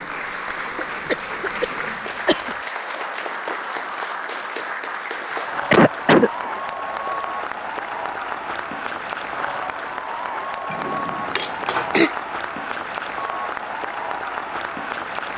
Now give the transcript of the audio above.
(no speech)